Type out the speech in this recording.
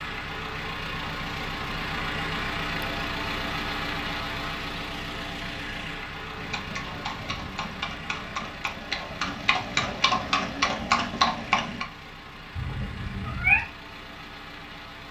(no speech)